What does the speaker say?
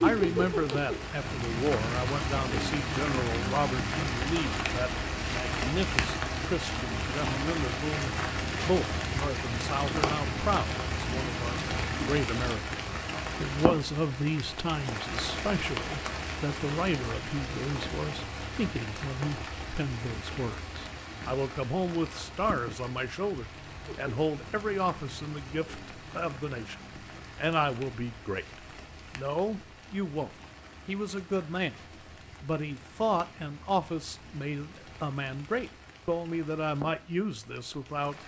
I remember that after the war, I went down to see General Robert E. Lee, that magnificent Christian gentleman of whom both North and South are now proud as one of our great Americans. It was of these times especially that the writer of Hebrews was thinking when he penned those words. I will come home with stars on my shoulder and hold every office in the gift of the nation, and I will be great. No, you won't. He was a good man, but he thought an office made a man great. He told me that I might use this without